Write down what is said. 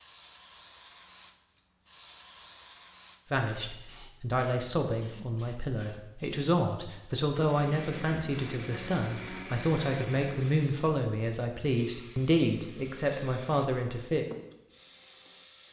vanished, and I lay sobbing on my pillow. It was odd, that although I never fancied it of the sun, I thought I could make the moon follow me as I pleased, indeed, except my father interfered.